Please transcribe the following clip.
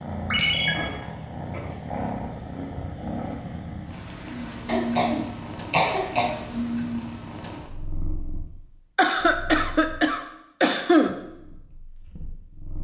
(no speech)